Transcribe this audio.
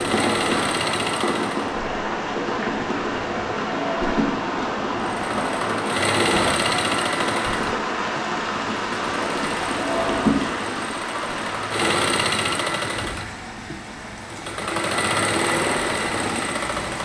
(no speech)